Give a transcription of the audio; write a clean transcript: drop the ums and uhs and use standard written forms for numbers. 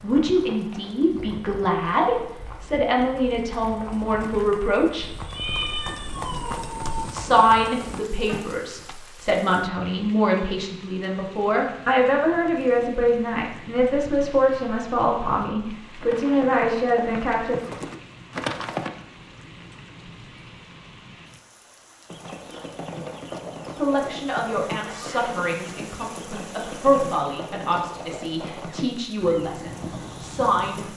"Would you indeed be glad?" said Emily in a tone of mournful reproach. "Sign the papers," said Montoni, more impatiently than before. "I have ever heard of you as a brave knight, and if this misfortune must fall upon me, would soon advise you have been captured." "Collection of your aunt's sufferings in consequence of her folly and obstinacy teach you a lesson. Sign